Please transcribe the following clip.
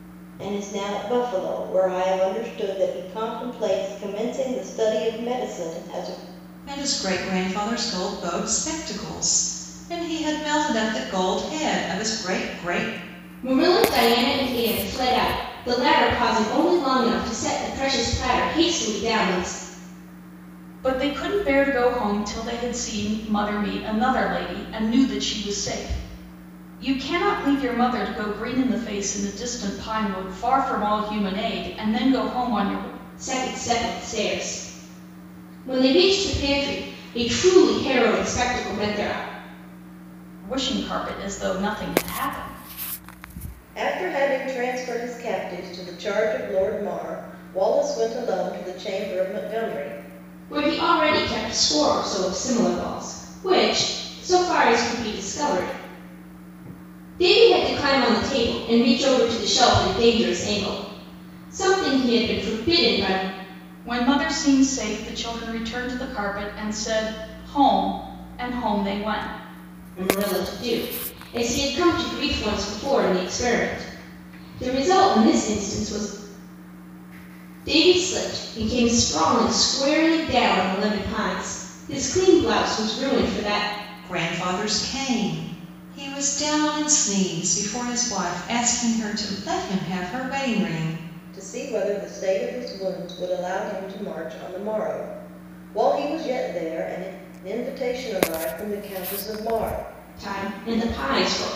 and is now at Buffalo, where I have understood that he contemplates commencing the study of medicine as a... And his great-grandfather's gold-bowed spectacles, and he had melted up the gold head of his great-great... Marilla, Diana, and Anne fled out, the latter pausing only long enough to set the precious platter hastily down. But they couldn't bear to go home till they had seen Mother meet another lady and knew that she was safe. You cannot leave your mother to go green in the face in the distant pine wood far from all human aid and then go home on your second step of the stairs. When they reached the pantry, a truly harrowing spectacle met their eye. Wishing carpet as though nothing had happened. After having transferred his captives to the charge of Lord Mar, Wallace went alone to the chamber of Montgomery, where he already kept a score or so of similar balls, which, so far as could be discovered, Davy had to climb on the table and reach over to the shelf at a dangerous angle, something he had been forbidden by... When Mother seemed safe, the children returned to the carpet and said, "Home," and home they went. And Marilla to do, as he had come to grief once before in the experiment. The result in this instance was Davy slipped and came sprawling squarely down on the lemon pies. His clean blouse was ruined for that grandfather's cane. He was down on his knees before his wife, asking her to let him have her wedding ring, to see whether the state of his wounds would allow him to march on the morrow. While he was yet there, an invitation arrived from the Countess of Mar. Time, and the pies were